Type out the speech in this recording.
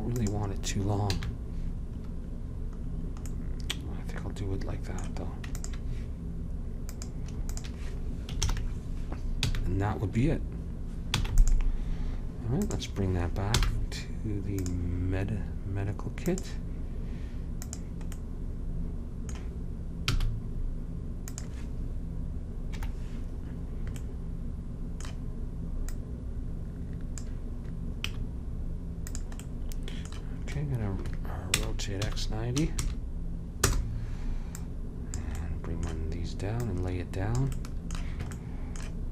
really want it too long. I think I'll do it like that though. And that would be it. All right, let's bring that back to the medical kit. Okay, I'm gonna rotate X90 and bring one of these down and lay it down.